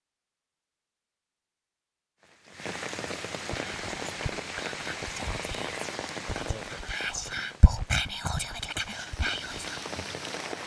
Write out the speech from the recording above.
(no speech)